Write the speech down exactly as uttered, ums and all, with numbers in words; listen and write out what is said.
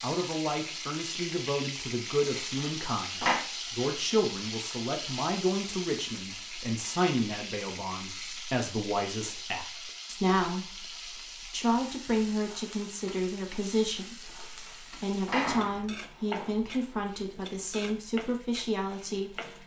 Out of a life earnestly devoted to the good of humankind, your children will select my going to Richmond and signing that bail bond as the wisest act. Now, try to bring her to consider their position. And every time he had been confronted by the same superficiality